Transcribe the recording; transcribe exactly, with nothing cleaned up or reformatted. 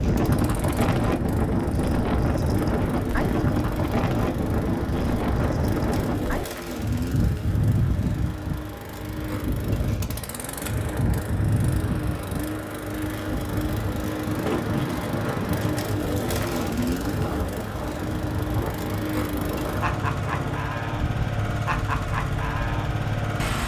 (no speech)